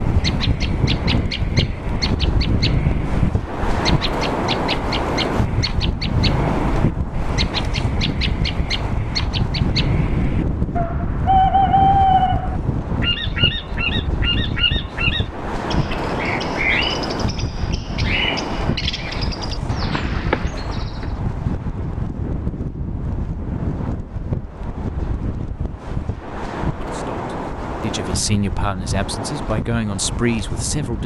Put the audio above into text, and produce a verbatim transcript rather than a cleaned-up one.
Of his senior partner's absences by going on sprees with several